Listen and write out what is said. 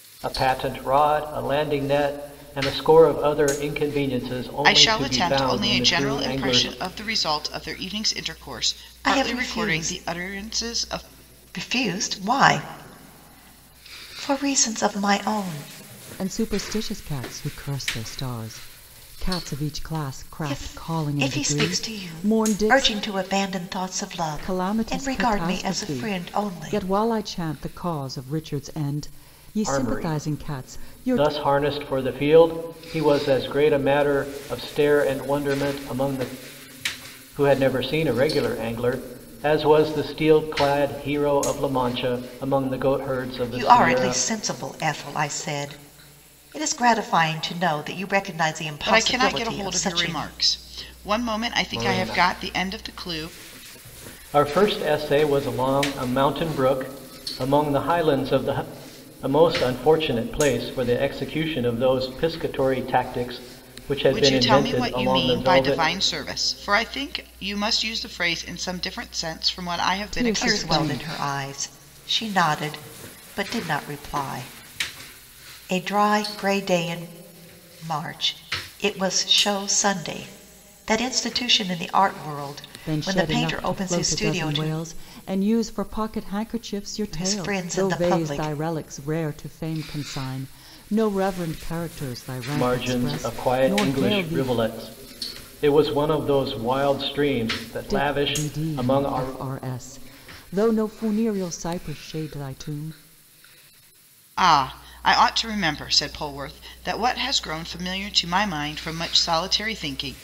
a patent rod, a landing net, and a score of other inconveniences only I shall attempt only a general impression of the result of their evening's intercourse, partly recording the utterances of... Refused? Why? For reasons of my own. And superstitious cats who curse their stars. Cats of each class, craft, calling, and degree. If he speaks to you, urging to abandon thoughts of love, and regard me as a friend only. Yet while I chant the cause of Richard's end, ye sympathizing cats, thus harnessed for the field, he was as great a matter of stare and wonderment among the who had never seen a regular angler, as was the steel-clad hero of La Mancha among the goat-herds of the Sierra. You are at least sensible, Ethel, I said. It is gratifying to know that you recognize the impossibility of such... But I cannot get a hold of your remarks. One moment I think I have got the end of the clue. Our first essay was along a mountain brook among the highlands of the... a most unfortunate place for the execution of those piscatory tactics which had been invented along the velvet... Would you tell me what you mean by divine service? For I think you must use the phrase in some different sense from what I have been accustomed to. Tears welled in her eyes. She nodded, but did not reply. A dry, gray day in March. It was Show Sunday, that institution in the art world when the painter opens his studio to... and use for pocket handkerchiefs your tales, his friends in the public. Thy relics rare to fame consign, no reverend characters thy rank margins express, of quiet English rivulets. It was one of those wild streams that lavish among our RS, though no funereal cypress shade thy tomb. Ah, I ought to remember, said Polwarth, that what has grown familiar to my mind from much solitary thinking